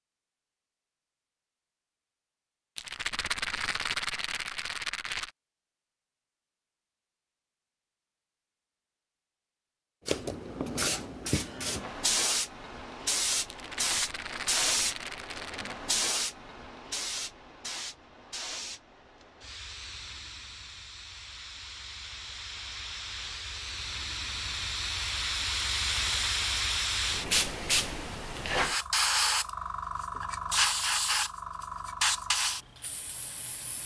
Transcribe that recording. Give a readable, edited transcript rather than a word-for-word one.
(no speech)